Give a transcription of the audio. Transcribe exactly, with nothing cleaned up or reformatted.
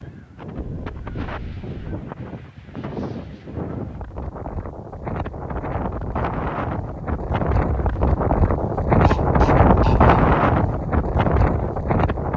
(no speech)